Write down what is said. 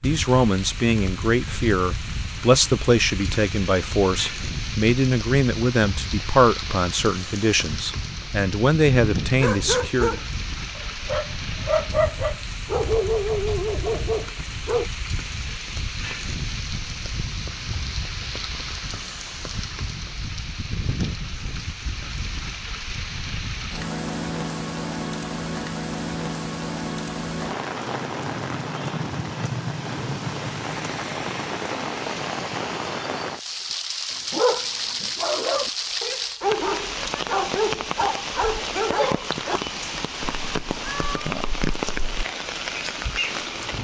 These Romans, being in great fear, lest the place should be taken by force, made an agreement with them to depart upon certain conditions. And when they had obtained the security,